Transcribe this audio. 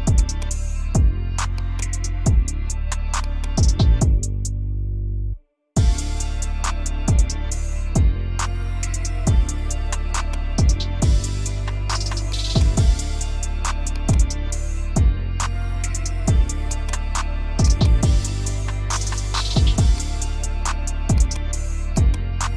(no speech)